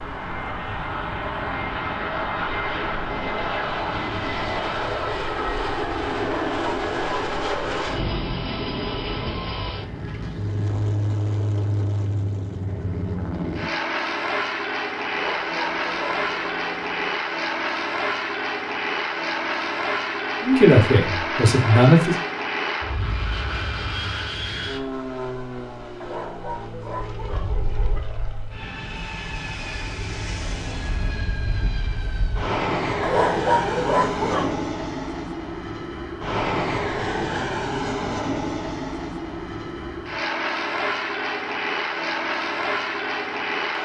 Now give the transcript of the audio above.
Qu'il a fait pour cette magnifique.